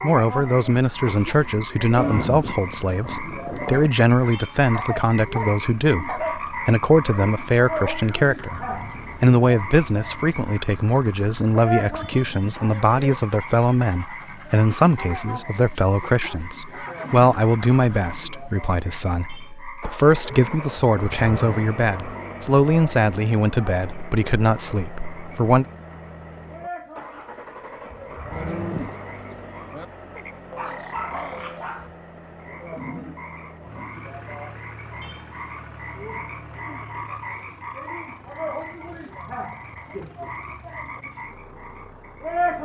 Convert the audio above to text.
Moreover, those ministers and churches who do not themselves hold slaves very generally defend the conduct of those who do, and accord to them a fair Christian character, and in the way of business frequently take mortgages and levy executions on the bodies of their fellow men, and in some cases of their fellow Christians. "Well, I will do my best," replied his son. "But first give me the sword which hangs over your bed." Slowly and sadly he went to bed, but he could not sleep, for one